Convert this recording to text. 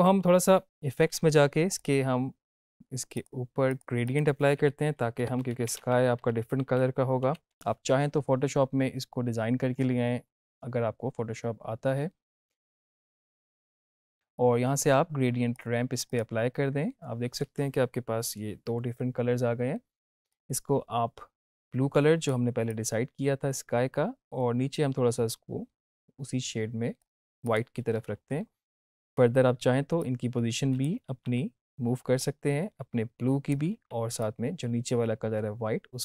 तो हम थोड़ा सा इफ़ेक्ट्स में जाके हम इसके ऊपर ग्रेडियंट अप्लाई करते हैं, ताकि हम, क्योंकि स्काई आपका डिफरेंट कलर का होगा, आप चाहें तो फ़ोटोशॉप में इसको डिज़ाइन करके ले आएँ अगर आपको फ़ोटोशॉप आता है, और यहाँ से आप ग्रेडियंट रैंप इस पे अप्लाई कर दें। आप देख सकते हैं कि आपके पास ये 2 डिफरेंट कलर्स आ गए हैं। इसको आप ब्लू कलर जो हमने पहले डिसाइड किया था स्काई का, और नीचे हम थोड़ा सा इसको उसी शेड में वाइट की तरफ रखते हैं। फर्दर आप चाहें तो इनकी पोजीशन भी अपनी मूव कर सकते हैं, अपने ब्लू की भी, और साथ में जो नीचे वाला कलर है वाइट